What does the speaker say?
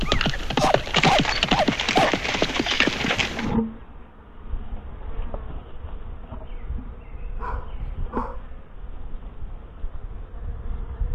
(no speech)